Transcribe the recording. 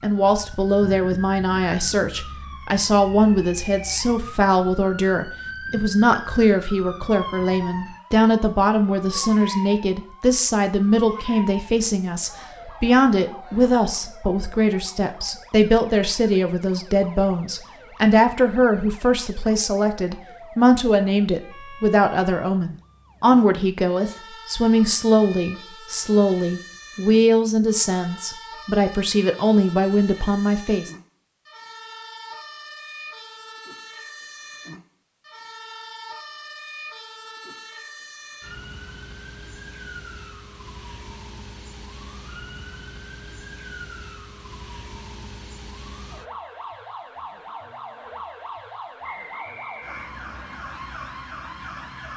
and whilst below there with mine eye I search, I saw one with his head so foul with ordure, it was not clear if he were clerk or layman. Down at the bottom were the sinners naked, this side the middle came they facing us, beyond it with us, but with greater steps. They built their city over those dead bones, and after her who first the place selected, Mantua named it, without other omen. Onward he goeth, swimming slowly, slowly, wheels and descends, but I perceive it only by wind upon my face.